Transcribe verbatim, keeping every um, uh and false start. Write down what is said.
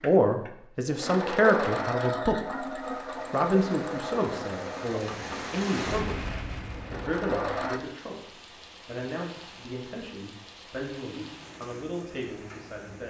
or as if some character out of a book. Robinson Crusoe sounded full of Amy Burbank, driven on with a trunk that announced the intention of spending a week on a little table beside the bed.